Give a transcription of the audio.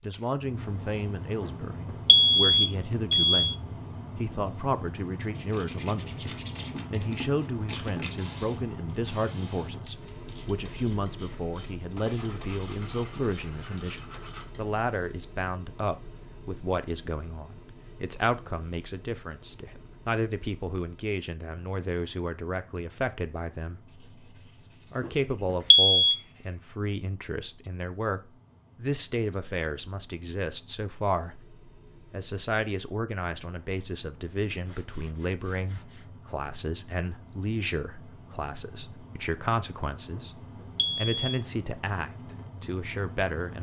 Dislodging from fame in Aylesbury, where he had hitherto lain, he thought proper to retreat nearer to London, and he showed to his friends his broken and disheartened forces, which a few months before he had led into the field in so flourishing a condition. The latter is bound up with what is going on. Its outcome makes a difference to him. Neither the people who engage in them nor those who are directly affected by them are capable of full and free interest in their work. This state of affairs must exist so far as society is organized on a basis of division between laboring classes and leisure classes, future consequences, and a tendency to act to assure better and